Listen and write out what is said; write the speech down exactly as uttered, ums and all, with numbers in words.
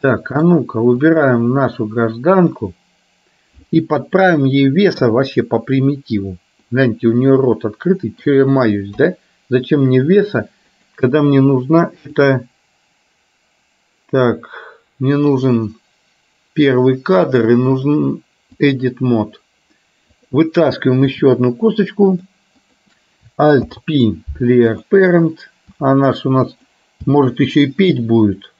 Так, а ну-ка, выбираем нашу гражданку и подправим ей веса вообще по примитиву. Гляньте, у нее рот открытый, что я маюсь, да? Зачем мне веса, когда мне нужна это... Так, мне нужен первый кадр и нужен Edit Mode. Вытаскиваем еще одну косточку. Alt-P, Clear Parent. Она ж у нас, может, еще и петь будет.